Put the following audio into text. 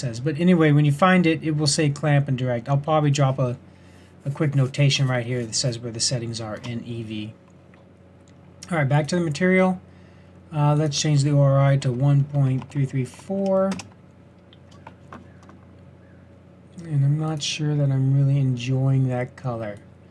says. But anyway, when you find it, it will say clamp and direct. I'll probably drop a quick notation right here that says where the settings are in Eevee. Alright, back to the material. Let's change the ORI to 1.334. And I'm not sure that I'm really enjoying that color.